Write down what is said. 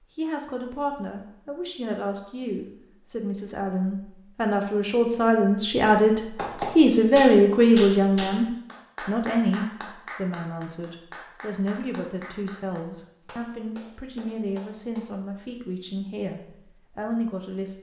"He has got a partner. I wish he had asked you," said Mrs. Allen. And after a short silence she added: "He is a very agreeable young man." "Not any," the man answered. "There's nobody but their two selves. I've been pretty nearly ever since on my feet reaching here. I only got a lift